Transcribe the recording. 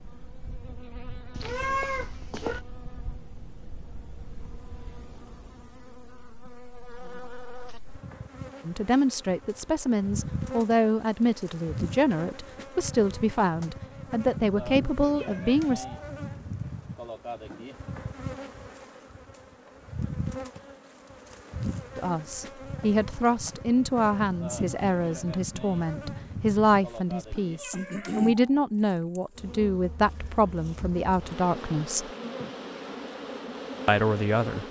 To demonstrate that specimens, although admittedly degenerate, were still to be found, and that they were capable of being us. He had thrust into our hands his errors and his torment, his life and his peace, and we did not know what to do with that problem from the outer darkness. Or the other,